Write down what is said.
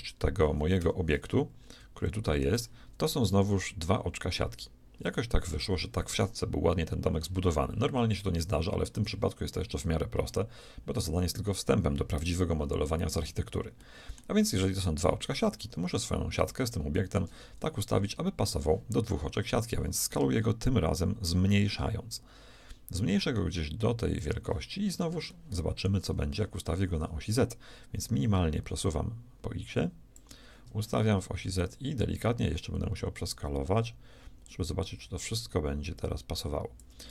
tego mojego obiektu, który tutaj jest, to są znowuż 2 oczka siatki. Jakoś tak wyszło, że tak w siatce był ładnie ten domek zbudowany. Normalnie się to nie zdarza, ale w tym przypadku jest to jeszcze w miarę proste, bo to zadanie jest tylko wstępem do prawdziwego modelowania z architektury. A więc jeżeli to są 2 oczka siatki, to muszę swoją siatkę z tym obiektem tak ustawić, aby pasował do 2 oczek siatki, a więc skaluję go tym razem zmniejszając. Zmniejszę go gdzieś do tej wielkości i znowuż zobaczymy, co będzie, jak ustawię go na osi Z. Więc minimalnie przesuwam po X-ie, ustawiam w osi Z i delikatnie jeszcze będę musiał przeskalować, żeby zobaczyć, czy to wszystko będzie teraz pasowało.